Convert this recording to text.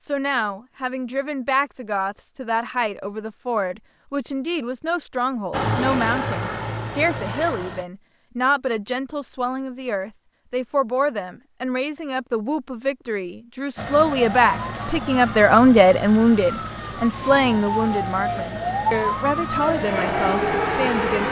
So now, having driven back the Goths to that height over the ford, which indeed was no stronghold, no mountain, scarce a hill even, naught but a gentle swelling of the earth, they forbore them, and raising up the whoop of victory, drew slowly aback, picking up their own dead and wounded, and slaying the wounded markmen. Rather taller than myself, stands against